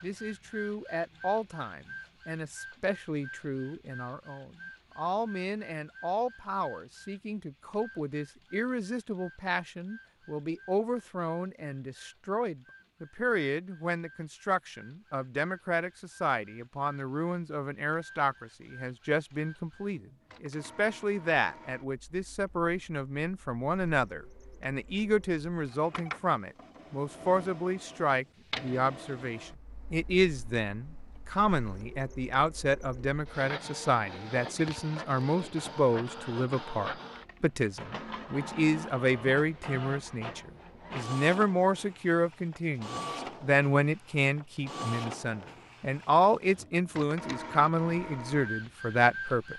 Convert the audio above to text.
This is true at all times, and especially true in our own. All men and all powers seeking to cope with this irresistible passion will be overthrown and destroyed. The period when the construction of democratic society upon the ruins of an aristocracy has just been completed is especially that at which this separation of men from one another and the egotism resulting from it most forcibly strike the observation. It is, then, commonly at the outset of democratic society that citizens are most disposed to live apart. Despotism, which is of a very timorous nature, is never more secure of continuance than when it can keep men asunder, and all its influence is commonly exerted for that purpose.